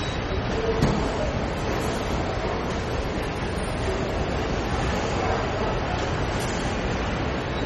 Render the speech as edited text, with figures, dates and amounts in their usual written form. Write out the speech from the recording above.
(no speech)